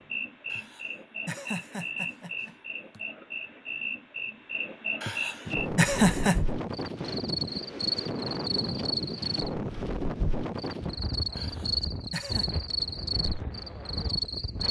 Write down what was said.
(no speech)